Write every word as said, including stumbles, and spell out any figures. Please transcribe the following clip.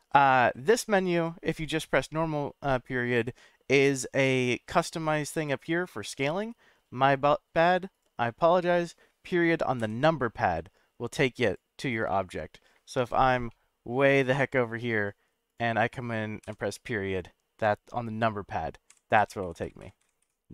Uh, this menu, if you just press normal uh, period, is a customized thing up here for scaling. My bad, I apologize. Period on the number pad will take you to your object. So if I'm way the heck over here and I come in and press period, that on the number pad, that's where it'll take me.